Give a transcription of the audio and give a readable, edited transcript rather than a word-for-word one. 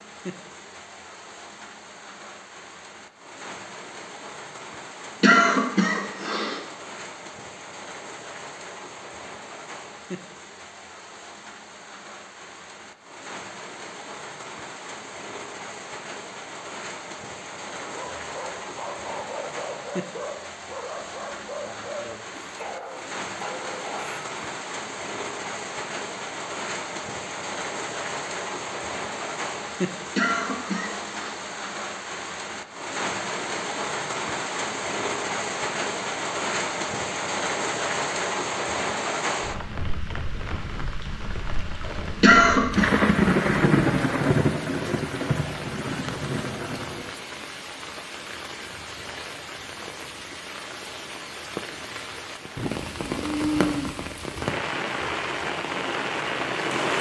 (no speech)